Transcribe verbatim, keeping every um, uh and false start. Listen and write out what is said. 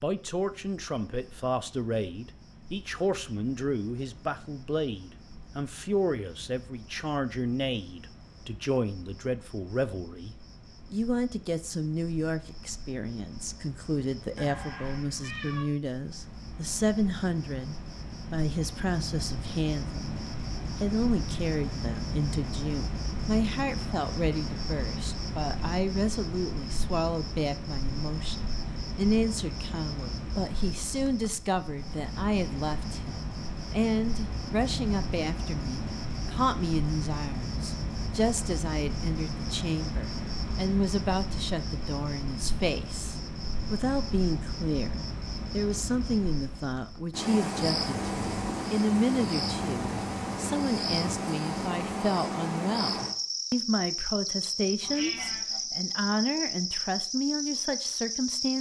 By torch and trumpet fast arrayed, each horseman drew his battle blade, and furious every charger neighed to join the dreadful revelry. You want to get some New York experience, concluded the affable Missus Bermudez. The seven hundred, by his process of handling, had only carried them into June. My heart felt ready to burst, but I resolutely swallowed back my emotion and answered calmly. But he soon discovered that I had left him, and, rushing up after me, caught me in his arms, just as I had entered the chamber, and was about to shut the door in his face. Without being clear, there was something in the thought which he objected to. In a minute or two, someone asked me if I felt unwell. Leave my protestations and honor and trust me under such circumstances?